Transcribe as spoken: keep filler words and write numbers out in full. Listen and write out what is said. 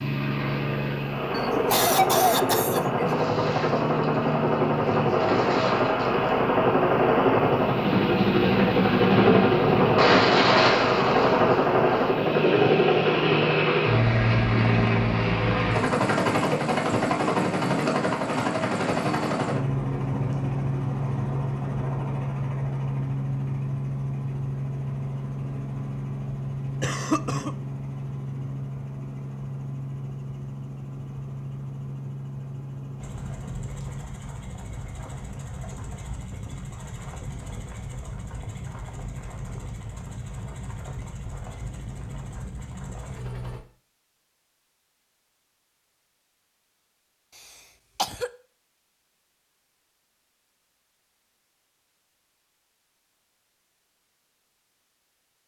(no speech)